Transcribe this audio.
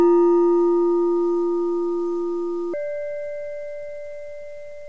(no speech)